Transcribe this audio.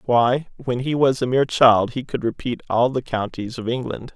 Why, when he was a mere child, he could repeat all the counties of England.